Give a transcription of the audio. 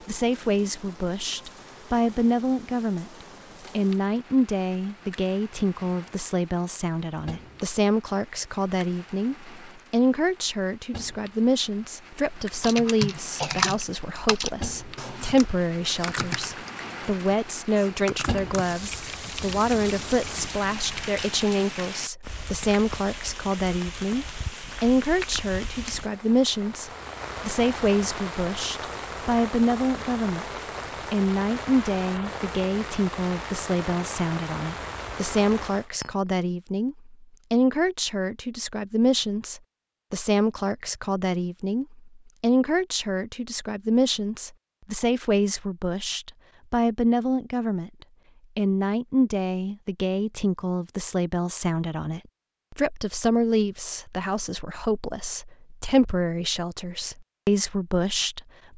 The safe ways were bushed by a benevolent government, and night and day the gay tinkle of the sleigh bells sounded on it. The Sam Clarks called that evening and encouraged her to describe the missions. Stripped of summer leaves, the houses were hopeless, temporary shelters. The wet snow drenched their gloves. The water underfoot splashed their itching ankles. The Sam Clarks called that evening and encouraged her to describe the missions. The safe ways were bushed by a benevolent government, and night and day the gay tinkle of the sleigh bells sounded on it. The Sam Clarks called that evening and encouraged her to describe the missions. The Sam Clarks called that evening and encouraged her to describe the missions. The safe ways were bushed by a benevolent government, and night and day the gay tinkle of the sleigh bells sounded on it. Stripped of summer leaves, the houses were hopeless, temporary shelters. Ways were bushed